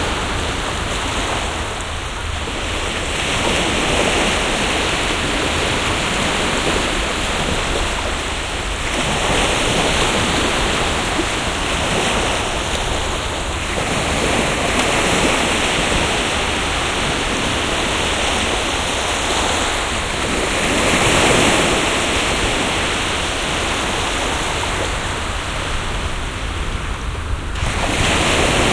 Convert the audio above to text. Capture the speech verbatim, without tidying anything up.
(no speech)